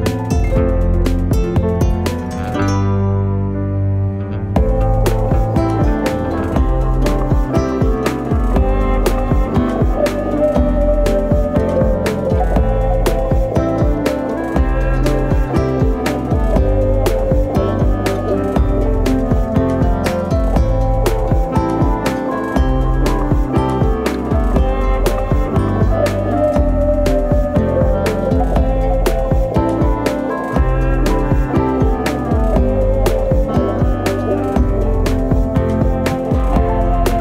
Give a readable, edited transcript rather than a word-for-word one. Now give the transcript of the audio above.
(no speech)